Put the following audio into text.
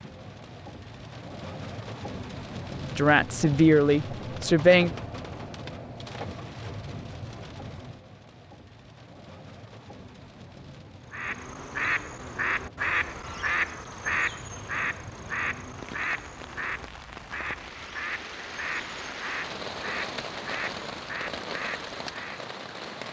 Durant severely, surveying.